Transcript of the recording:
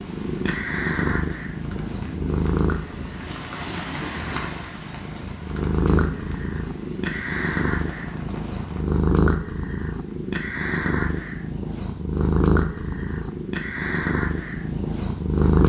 (no speech)